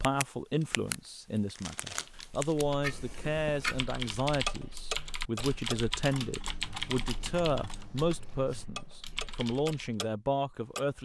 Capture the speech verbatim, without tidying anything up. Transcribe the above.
powerful influence in this matter. Otherwise, the cares and anxieties with which it is attended would deter most persons from launching their bark of earthly